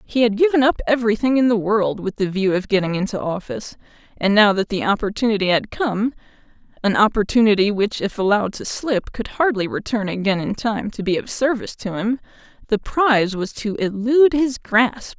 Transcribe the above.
He had given up everything in the world with the view of getting into office, and now that the opportunity had come, an opportunity which, if allowed to slip, could hardly return again in time to be of service to him, the prize was to elude his grasp